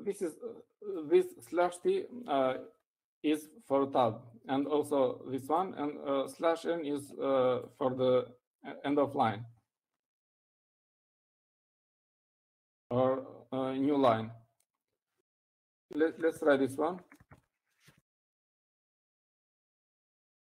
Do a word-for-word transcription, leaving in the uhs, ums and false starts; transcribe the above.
this is uh, this slash t uh, is for tab, and also this one, and uh, slash n is uh, for the end of line or uh, new line. Let, let's try this one.